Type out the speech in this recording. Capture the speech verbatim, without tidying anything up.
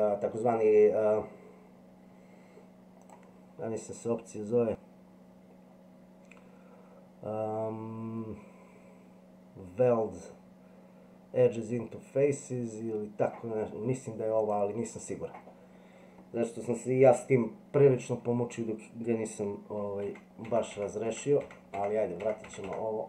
takozvani, ja mislim se opcija zove um, Weld Edges into Faces ili tako nešto, mislim da je ova, ali nisam siguran. Zašto sam se i ja s tim prilično pomoćio dok ga nisam ovaj, baš razrešio, ali ajde, vratit ćemo ovo.